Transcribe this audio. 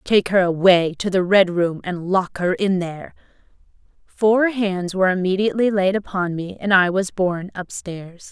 Take her away to the Red Room and lock her in there." 4 hands were immediately laid upon me, and I was borne upstairs.